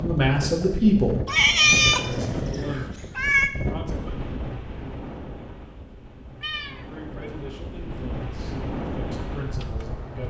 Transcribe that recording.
on the mass of the people. Or consequently, a very prejudicial influence on fixed principles of the government.